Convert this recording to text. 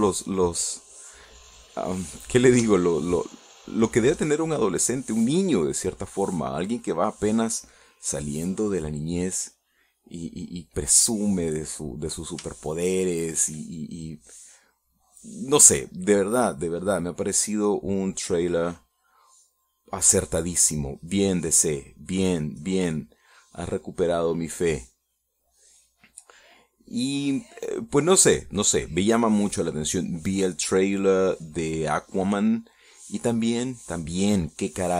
¿qué le digo? Lo que debe tener un adolescente, un niño de cierta forma, alguien que va apenas saliendo de la niñez y presume de sus superpoderes y no sé, de verdad, me ha parecido un trailer acertadísimo. Bien DC, bien, ha recuperado mi fe. Y pues no sé, me llama mucho la atención. Vi el trailer de Aquaman y también, qué caray.